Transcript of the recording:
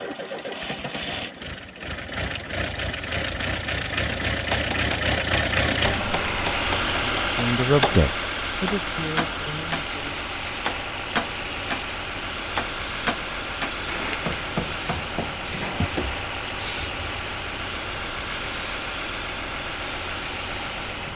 Interrupted.